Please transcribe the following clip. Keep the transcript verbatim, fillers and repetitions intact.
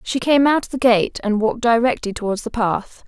She came out of the gate and walked directly towards the path.